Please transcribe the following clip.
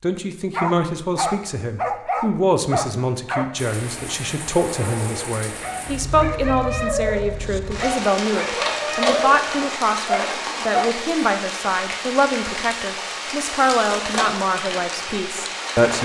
Don't you think you might as well speak to him? Who was Mrs. Montacute Jones that she should talk to him in this way? He spoke in all the sincerity of truth, and Isabel knew it, and the thought came across her that with him by her side, her loving protector, Miss Carlyle could not mar her life's peace.